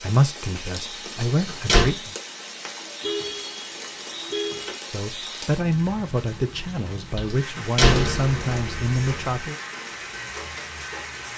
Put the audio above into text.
I must confess, I wear a very... so that I marveled at the channels by which one may sometimes in the Machacos